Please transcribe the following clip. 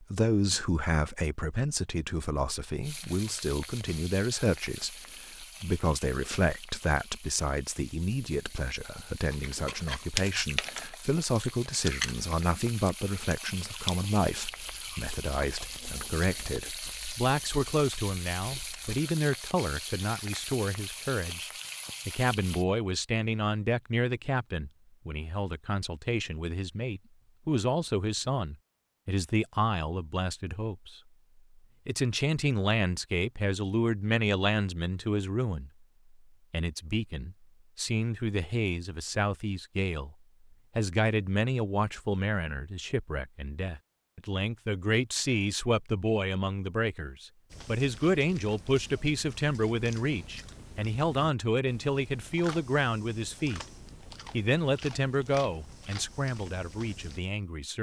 Those who have a propensity to philosophy will still continue their researches, because they reflect that, besides the immediate pleasure attending such an occupation, philosophical decisions are nothing but the reflections of common life, methodized and corrected. Blacks were close to him now, but even their color could not restore his courage. The cabin boy was standing on deck near the captain when he held a consultation with his mate, who was also his son. It is the Isle of Blasted Hopes. Its enchanting landscape has allured many a landsman to his ruin, and its beacon, seen through the haze of a southeast gale, has guided many a watchful mariner to shipwreck and death. At length a great sea swept the boy among the breakers, but his good angel pushed a piece of timber within reach, and he held on to it until he could feel the ground with his feet. He then let the timber go and scrambled out of reach of the angry surf.